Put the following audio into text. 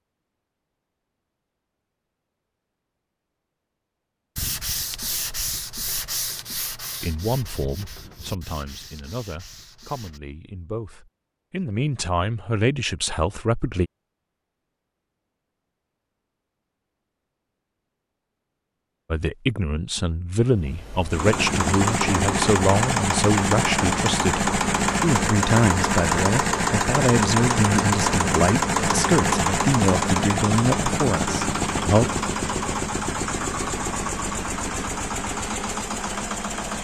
In one form, sometimes in another, commonly in both. In the meantime, her ladyship's health rapidly by the ignorance and villainy of the wretch to whom she had so long and so rashly trusted. 2 or 3 times, by the way, I thought I observed in the indistinct light the skirts of a female figure going up before us. Well,